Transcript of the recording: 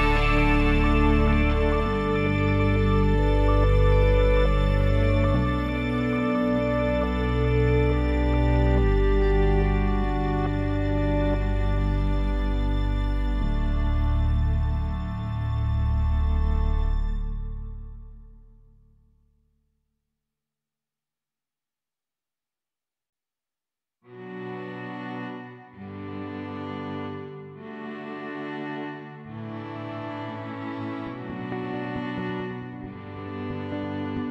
(no speech)